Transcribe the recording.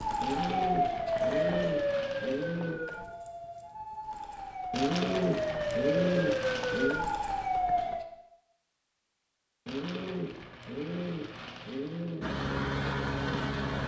(no speech)